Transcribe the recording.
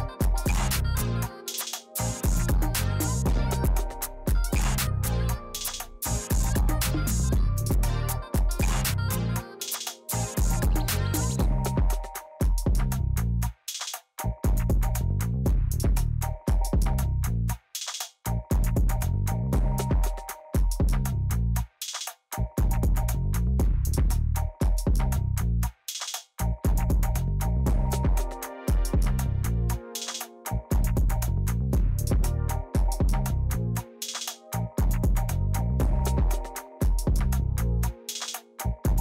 (no speech)